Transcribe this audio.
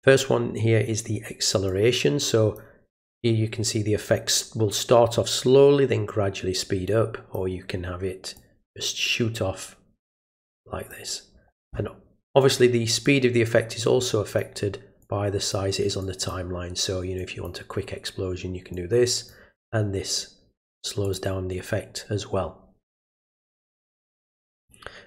First one here is the acceleration. So here you can see the effects will start off slowly, then gradually speed up, or you can have it just shoot off like this. And obviously the speed of the effect is also affected by the size it is on the timeline. So, you know, if you want a quick explosion, you can do this, and this slows down the effect as well.